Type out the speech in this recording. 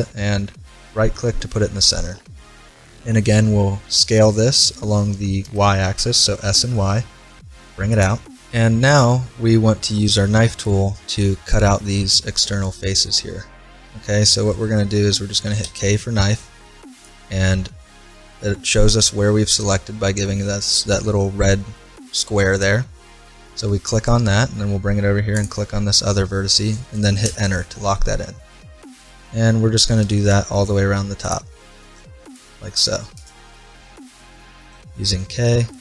and right click to put it in the center. And again, we'll scale this along the y-axis, so S and Y, bring it out. And now we want to use our knife tool to cut out these external faces here. Okay, so what we're going to do is we're just going to hit K for knife, and it shows us where we've selected by giving us that little red square there. So we click on that, and then we'll bring it over here and click on this other vertice, and then hit enter to lock that in. And we're just going to do that all the way around the top, like so. Using K,